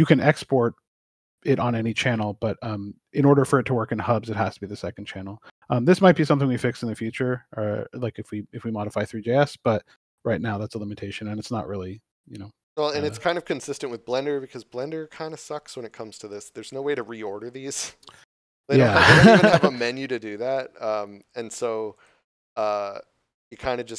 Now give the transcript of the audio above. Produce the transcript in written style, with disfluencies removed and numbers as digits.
You can export it on any channel, but in order for it to work in hubs, it has to be the second channel. This might be something we fix in the future, or like if we modify Three.js, but right now that's a limitation, and it's not really, you know. Well, and it's kind of consistent with Blender, because Blender kind of sucks when it comes to this. There's no way to reorder these. They don't even have a menu to do that, and so you kind of just